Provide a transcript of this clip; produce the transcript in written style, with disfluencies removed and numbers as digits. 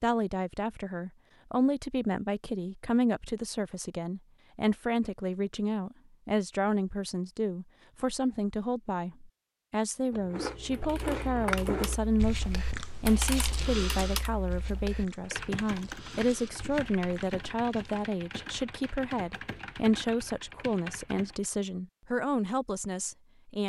Dolly dived after her, only to be met by Kitty coming up to the surface again, and frantically reaching out, as drowning persons do, for something to hold by. As they rose, she pulled her car away with a sudden motion, and seized Kitty by the collar of her bathing dress behind. It is extraordinary that a child of that age should keep her head, and show such coolness and decision. Her own helplessness,